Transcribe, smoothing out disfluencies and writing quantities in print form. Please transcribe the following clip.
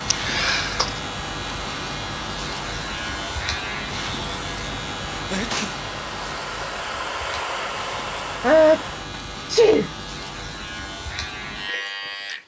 Achoo!